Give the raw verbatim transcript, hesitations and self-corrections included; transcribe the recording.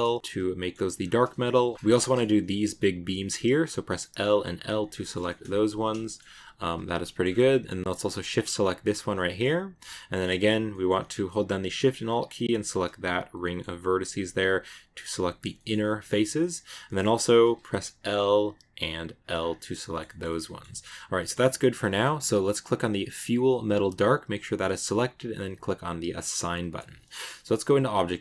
to make those the dark metal. We also want to do these big beams here, so press L and L to select those ones. Um, that is pretty good. And let's also shift select this one right here. And then again, we want to hold down the shift and alt key and select that ring of vertices there to select the inner faces. And then also press L and L to select those ones. All right, so that's good for now. So let's click on the Fuel Metal Dark, make sure that is selected, and then click on the Assign button. So let's go into Object